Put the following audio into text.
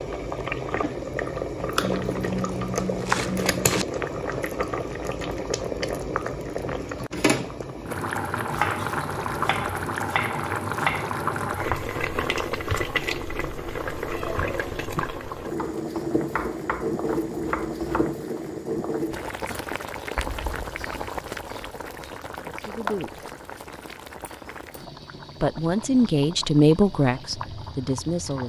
But once engaged to Mabel Grex, the dismissal